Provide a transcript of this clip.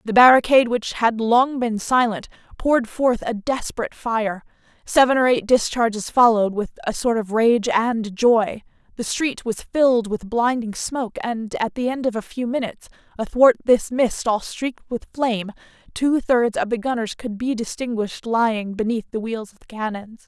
The barricade, which had long been silent, poured forth a desperate fire. 7 or 8 discharges followed with a sort of rage and joy. The street was filled with blinding smoke, and at the end of a few minutes, athwart this mist all streaked with flame, 2/3 of the gunners could be distinguished lying beneath the wheels of the cannons.